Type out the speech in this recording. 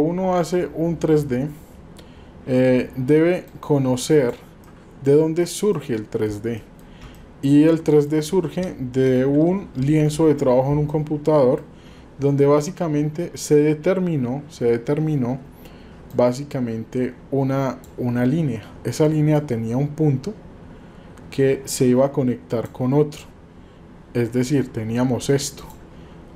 Uno hace un 3D, debe conocer de dónde surge el 3D. Y el 3D surge de un lienzo de trabajo en un computador, donde básicamente se determinó básicamente una línea. Esa línea tenía un punto que se iba a conectar con otro. Es decir, teníamos esto.